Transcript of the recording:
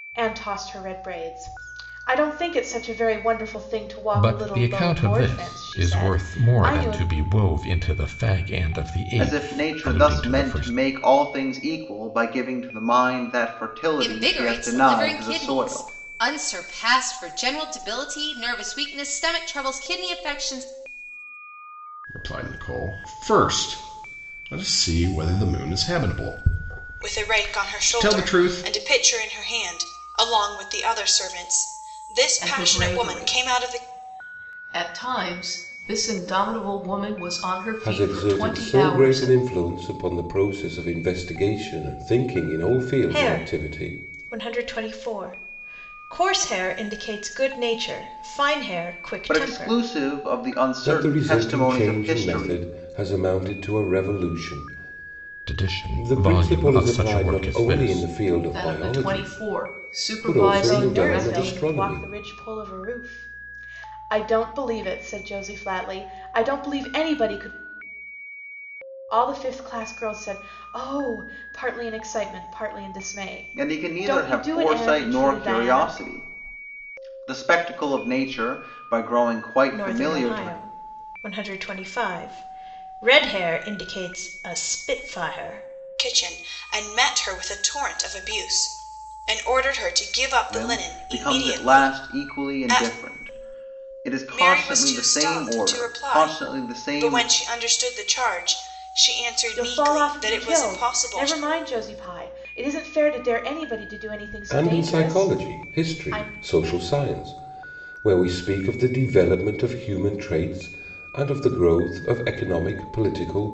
Anne tossed her red braids. "I don't think it's such a very wonderful thing to walk a little low board fence," she said. But the account of this is worth more than to be wove into the fag end of the eighth. As if nature thus meant to make all things equal by giving to the mind that fertility she has denied to the soil. Unsurpassed for general debility, nervous weakness, stomach troubles, kidney affections, replied Nicole. "First, let us see whether the moon is habitable." With a rake on her shoulder, tell the truth, and a pitcher in her hand, along with the other servants, this passionate woman came out of the... At times, this indomitable woman was on her feet for 20 hours. So great an influence upon the process of investigation and thinking in all fields of activity. 124. Coarse hair indicates good nature, fine hair, quick temper. But exclusive of the uncertain testimonies of history, method has amounted to a revolution. The principle is applied not only in the field of biology, 24, but also in the realm of astronomy. Walk the ridgepole of a roof. "I don't believe it," said Josie flatly. "I don't believe anybody could..." All the 5th class girls said, "Oh," partly in excitement, partly in dismay. And he can neither have foresight nor curiosity. The spectacle of nature, by growing quite familiar to him. 125. Red hair indicates a spitfire. Kitchen, and met her with a torrent of abuse, and ordered her to give up the linen immediately. Becomes at last equally indifferent. It is constantly the same order, constantly the same... But when she understood the charge, she answered meekly that it was impossible. Never mind, Josie Pye. It isn't fair to dare anybody to do anything so dangerous. And in psychology, history, social science, where we speak of the development of human traits and of the growth of economic, political,